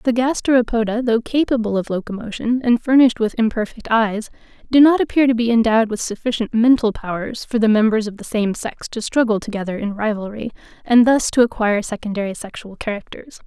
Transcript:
The gastropoda, though capable of locomotion and furnished with imperfect eyes, do not appear to be endowed with sufficient mental powers for the members of the same sex to struggle together in rivalry, and thus to acquire secondary sexual characters.